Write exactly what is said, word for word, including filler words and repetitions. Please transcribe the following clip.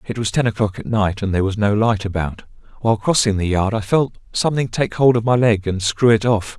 It was ten o'clock at night and there was no light about. While crossing the yard I felt something take hold of my leg and screw it off.